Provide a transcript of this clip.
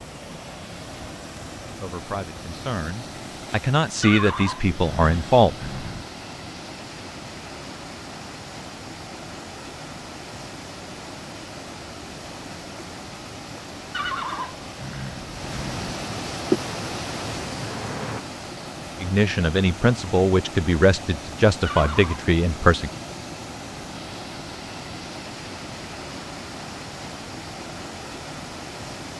Over private concerns, I cannot see that these people are in fault. Recognition of any principle which could be wrested to justify bigotry and persecution.